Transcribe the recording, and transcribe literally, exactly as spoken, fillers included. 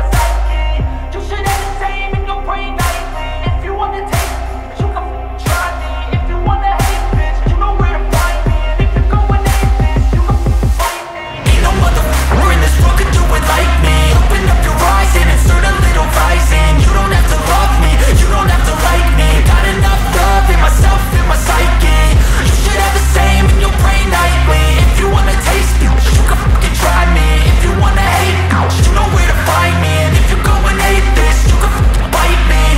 (no speech)